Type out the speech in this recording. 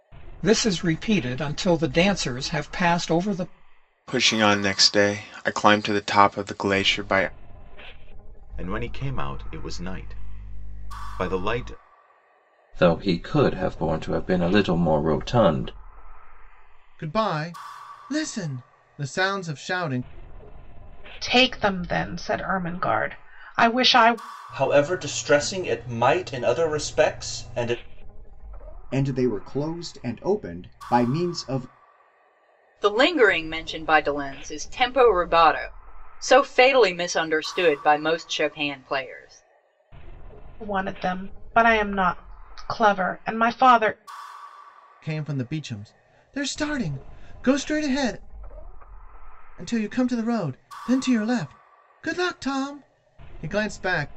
This is repeated until the dancers have passed over the... Pushing on next day, I climbed to the top of the glacier by... And when he came out, it was night. By the light... Though he could have borne to have been a little more rotund. Goodbye. Listen! The sounds of shouting. Take them, then, said Ermengarde. I wish I... However distressing it might in other respects, and they were closed and opened by means of... The lingering mentioned by Dolenz is tempo rubato, so fatally misunderstood by most Chopin players. I wanted them, but I am not clever, and my father... Came from the Beechams. They're starting. Go straight ahead until you come to the road, then to your left. Good luck, Tom. He glanced back.